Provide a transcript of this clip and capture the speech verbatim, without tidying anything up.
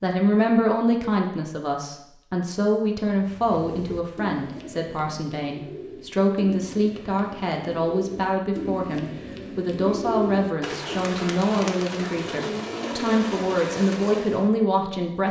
Let him remember only kindness of us, and so we turn a foe into a friend," said Parson Bain, stroking the sleek dark head that always bowed before him with a docile reverence shown to no other living creature. Time for words, and the boy could only watch in breathless